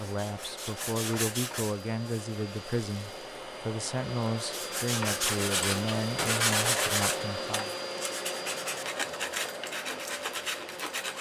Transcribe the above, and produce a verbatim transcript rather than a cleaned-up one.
elapsed before Ludovico again visited the prison, for the sentinels during that period were men in whom he could not confide.